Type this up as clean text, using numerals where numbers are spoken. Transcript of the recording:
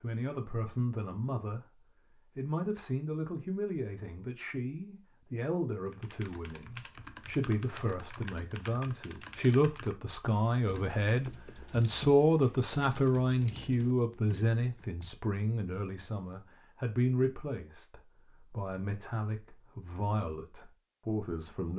To any other person than a mother, it might have seemed a little humiliating that she, the elder of the two women, should be the first to make advances. She looked at the sky overhead and saw that the sapphirine hue of the zenith in spring and early summer had been replaced by a metallic violet. Quarters from